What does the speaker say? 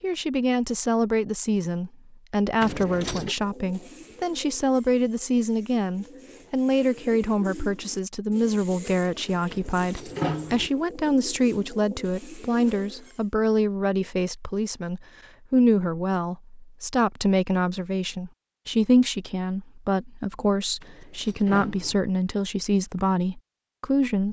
Here she began to celebrate the season, and afterwards went shopping. Then she celebrated the season again, and later carried home her purchases to the miserable garret she occupied. As she went down the street which led to it, Blinders, a burly, ruddy-faced policeman, who knew her well, stopped to make an observation. "She thinks she can, but, of course, she cannot be certain until she sees the body." Conclusions